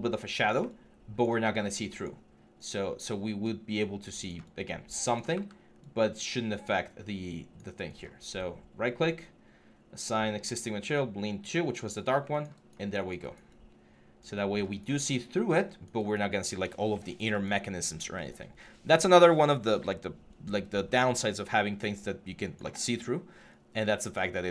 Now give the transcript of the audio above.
bit of a shadow, but we're not going to see through. So we would be able to see, again, something, but shouldn't affect the thing here. So right click, assign existing material, bleed 2, which was the dark one, and there we go. So that way we do see through it, but we're not going to see like all of the inner mechanisms or anything. That's another one of the the downsides of having things that you can like see through, and that's the fact that